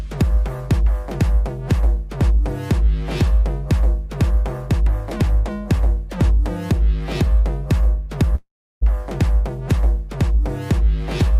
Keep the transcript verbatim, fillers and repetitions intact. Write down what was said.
(no speech)